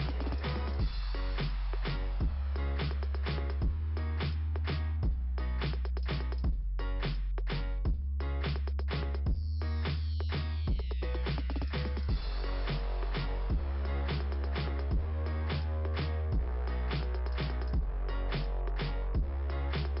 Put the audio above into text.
(no speech)